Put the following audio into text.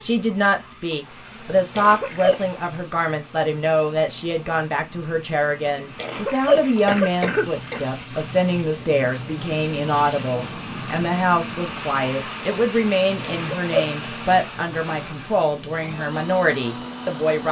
She did not speak, but a soft rustling of her garments let him know that she had gone back to her chair again. The sound of the young man's footsteps ascending the stairs became inaudible, and the house was quiet. It would remain in her name, but under my control during her minority. The boy